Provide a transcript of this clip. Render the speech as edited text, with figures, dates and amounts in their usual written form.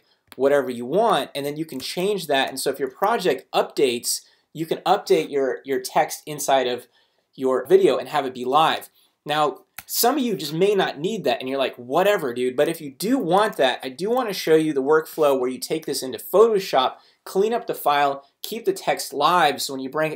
whatever you want, and then you can change that. And so if your project updates, you can update your text inside of your video and have it be live. Now, some of you just may not need that, and you're like, whatever, dude. But if you do want that, I do want to show you the workflow where you take this into Photoshop, clean up the file, keep the text live, so when you bring it